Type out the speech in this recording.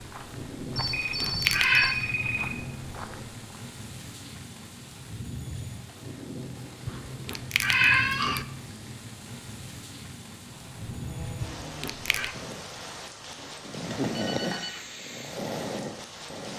(no speech)